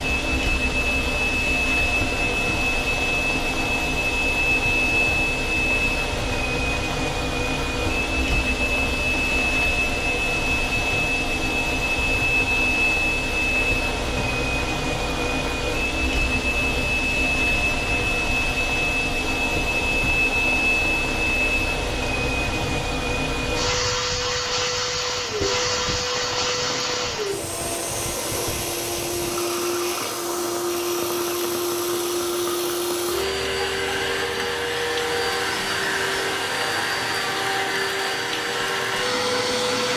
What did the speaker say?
(no speech)